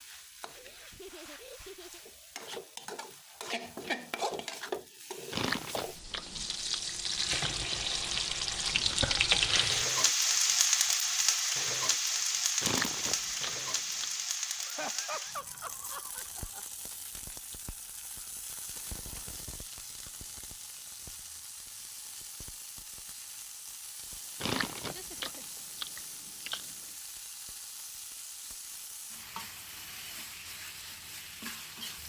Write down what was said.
(no speech)